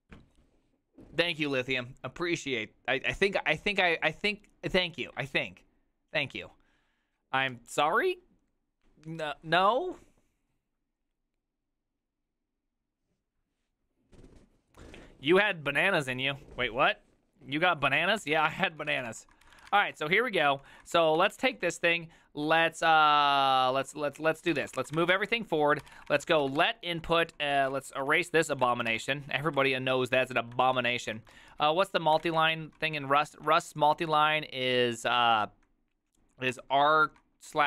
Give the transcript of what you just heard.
Thank you, Lithium. Appreciate. Thank you. Thank you. I'm sorry? No? You had bananas in you. Wait, what? You got bananas? Yeah, I had bananas. All right, so here we go. So let's take this thing. Let's do this. Let's move everything forward. Let's go let input. Let's erase this abomination. Everybody knows that's an abomination. What's the multi-line thing in Rust? Rust's multi-line is R/.